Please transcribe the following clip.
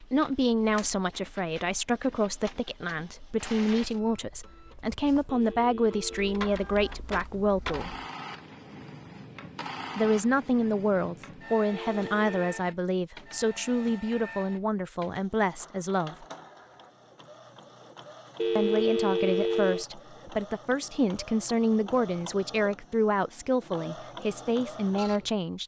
Not being now so much afraid, I struck across the thicket land between the meeting waters, and came upon the Bagworthy stream near the great black whirlpool. There is nothing in the world, or in heaven either, as I believe, so truly beautiful and wonderful and blessed as love. Friendly and talkative at first, but at the first hint concerning the Gordons which Eric threw out skilfully, his face and manner changed.